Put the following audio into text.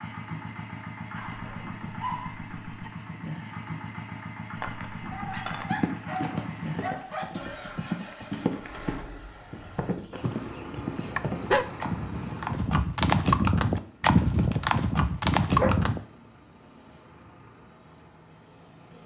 (no speech)